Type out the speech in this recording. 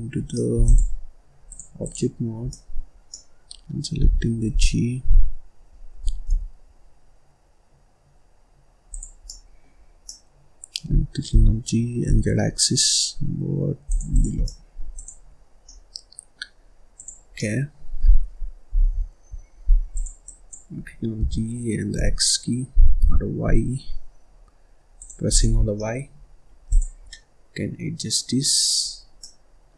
to the object mode and selecting the G. And clicking on G and Z axis and over below. Okay. Clicking on G and the X key or the Y, pressing on the Y. Can adjust this